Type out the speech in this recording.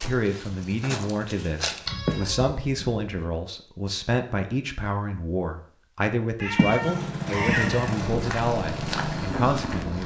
period from the Median War to this, with some peaceful intervals, was spent by each power in war, either with its rival or with its own revolted ally, and consequently